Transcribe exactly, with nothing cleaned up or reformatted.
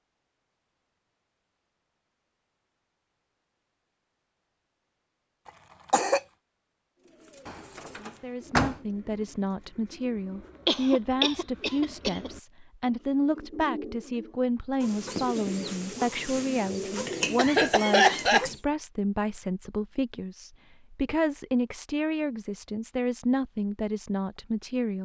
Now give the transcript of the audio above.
There is nothing that is not material. He advanced a few steps, and then looked back to see if Gwynplaine was following him. In actual reality, one is obliged to express them by sensible figures, because in exterior existence there is nothing that is not material.